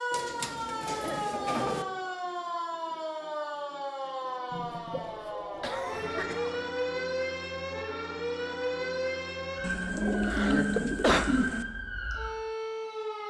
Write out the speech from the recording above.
(no speech)